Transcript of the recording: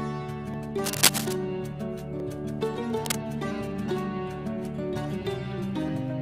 (no speech)